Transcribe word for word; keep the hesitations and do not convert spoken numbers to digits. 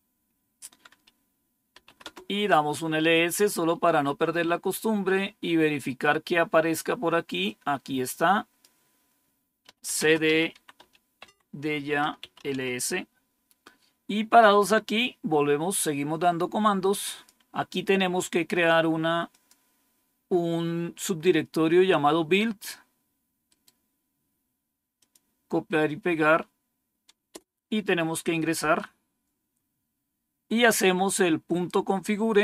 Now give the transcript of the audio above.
Y damos un L S solo para no perder la costumbre y verificar que aparezca por aquí. Aquí está. C D Della L S. Y parados aquí, volvemos, seguimos dando comandos. Aquí tenemos que crear una, un subdirectorio llamado build. Copiar y pegar. Y tenemos que ingresar. Y hacemos el punto configure.